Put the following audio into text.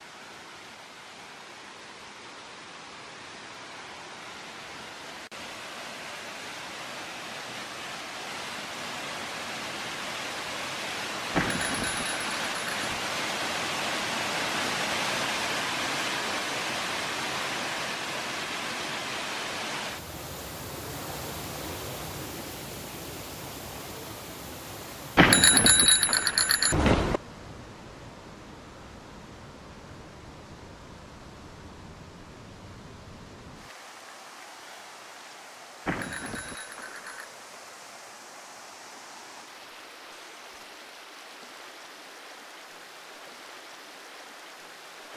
(no speech)